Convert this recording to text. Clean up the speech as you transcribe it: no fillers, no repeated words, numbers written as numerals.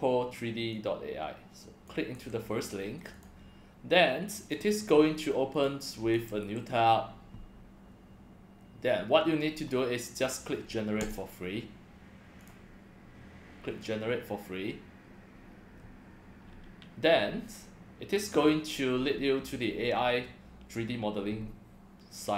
core3d.ai. So click into the first link. Then it is going to open with a new tab. Then what you need to do is just click generate for free. Click generate for free. Then it is going to lead you to the AI 3D modeling site.